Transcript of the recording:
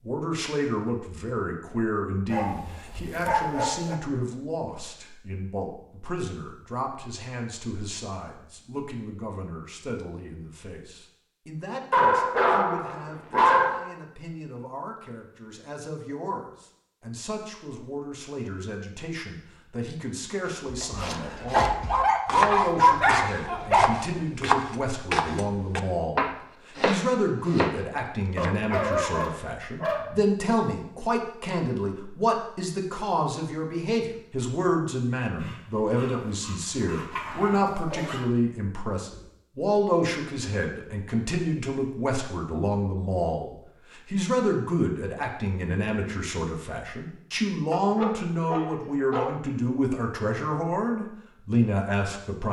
Warder Slater looked very queer indeed. He actually seemed to have lost in bulk. The prisoner dropped his hands to his sides, looking the governor steadily in the face. In that case, he would have as high an opinion of our characters as of yours. And such was Warder Slater's agitation that he could scarcely sign at all. Mario shook his head and continued to look westward along the mall. He's rather good at acting in an amateur sort of fashion. Then tell me, quite candidly, what is the cause of your behavior? His words and manner, though evidently sincere, were not particularly impressive. Waldo shook his head and continued to look westward along the mall. He's rather good at acting in an amateur sort of fashion. Do you long to know what we are going to do with our treasure hoard? Lena asked the